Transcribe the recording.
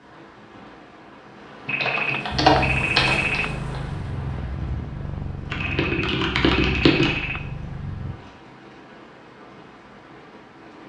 (no speech)